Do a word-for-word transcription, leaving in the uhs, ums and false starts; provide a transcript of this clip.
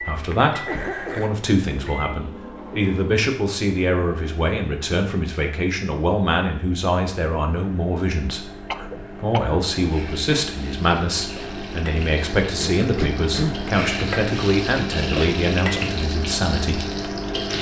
After that, one of two things will happen. Either the bishop will see the error of his way and return from his vacation a well man in whose eyes there are no more visions, or else he will persist in his madness, and then he may expect to see in the papers, couched pathetically and tenderly, the announcement of his insanity.